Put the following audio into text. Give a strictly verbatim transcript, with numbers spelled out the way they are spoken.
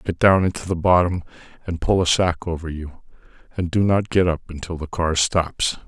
it down into the bottom and pull a sack over you. And do not get up until the car stops.